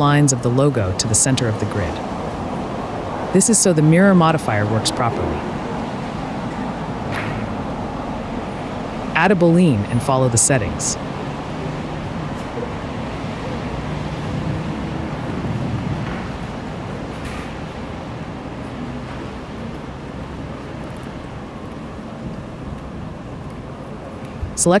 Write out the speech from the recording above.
lines of the logo to the center of the grid. This is so the mirror modifier works properly. Add a boolean and follow the settings. Select